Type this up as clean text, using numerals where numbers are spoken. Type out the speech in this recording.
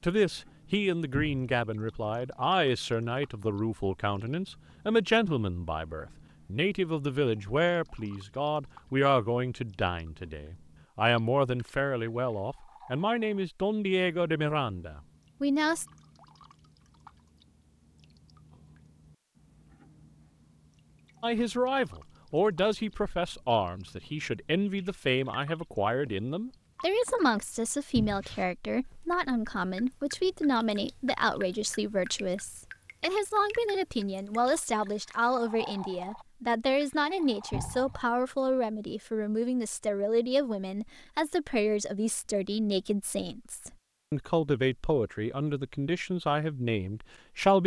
To this he in the green gabin replied, I, Sir Knight of the Rueful Countenance, am a gentleman by birth, native of the village where, please God, we are going to dine today. I am more than fairly well off, and my name is Don Diego de Miranda. We now... By his rival, or does he profess arms that he should envy the fame I have acquired in them? There is amongst us a female character, not uncommon, which we denominate the outrageously virtuous. It has long been an opinion, well established all over India, that there is not in nature so powerful a remedy for removing the sterility of women as the prayers of these sturdy, naked saints. And cultivate poetry under the conditions I have named shall be